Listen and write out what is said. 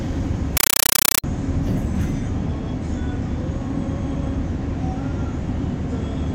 (no speech)